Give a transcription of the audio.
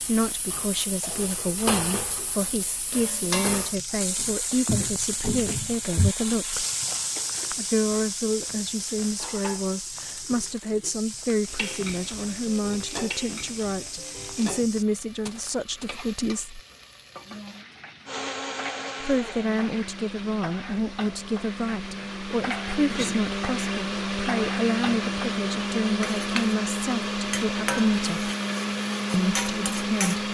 not because she was a beautiful woman, for he scarcely wanted her face or even her superb figure with a look. A girl as you say Miss Grey must have had some very pressing matter on her mind to attempt to write and send a message under such difficulties. Proof that I am altogether wrong or altogether right, or if proof is not possible, pray allow me the privilege of doing what I can myself to clear up the matter. And he lifted his hand.